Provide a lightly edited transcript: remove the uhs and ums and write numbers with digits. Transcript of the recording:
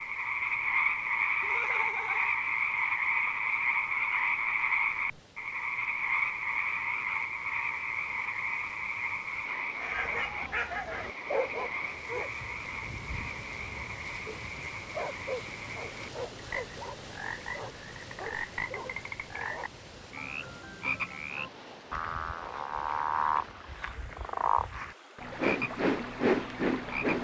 (no speech)